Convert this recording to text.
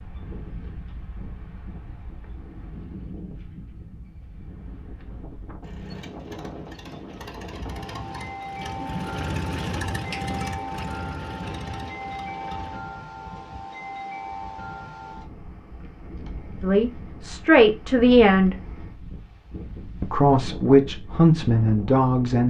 Straight to the end. Across which huntsmen and dogs and